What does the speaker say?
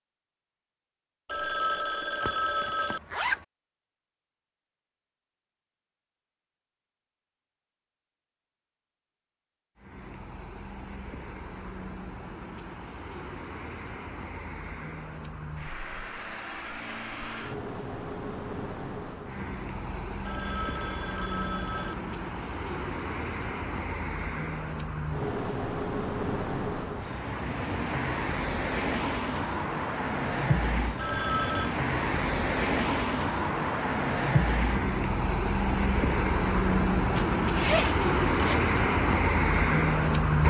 (no speech)